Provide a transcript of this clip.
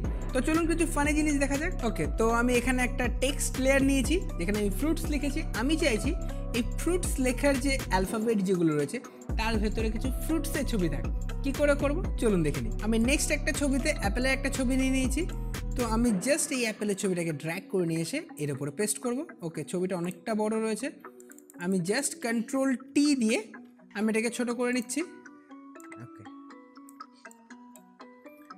তো চলুন কিছু ফানি জিনিস দেখা যাক। ওকে, তো আমি এখানে একটা টেক্সট লেয়ার নিয়েছি যেখানে আমি ফ্রুটস লিখেছি। আমি চাইছি এই ফ্রুটস লেখার যে অ্যালফাবেট যেগুলো রয়েছে তার ভেতরে কিছু ফ্রুটসের ছবি থাকে। কী করে করব চলুন দেখে নিই। আমি নেক্সট একটা ছবিতে অ্যাপেলের একটা ছবি নিয়ে নিয়েছি। তো আমি জাস্ট এই অ্যাপেলের ছবিটাকে ড্র্যাগ করে নিয়ে এসে এর উপরে পেস্ট করব। ওকে, ছবিটা অনেকটা বড় রয়েছে, আমি জাস্ট Ctrl+T দিয়ে আমি এটাকে ছোট করে নিচ্ছি। ওকে,